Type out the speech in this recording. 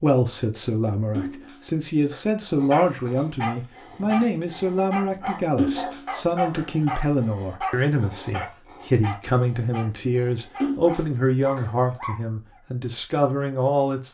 Well, said Sir Lamorak, since ye have said so largely unto me, my name is Sir Lamorak de Galis, son unto King Pellinore. Your intimacy, Kitty coming to him in tears, opening her young heart to him, and discovering all its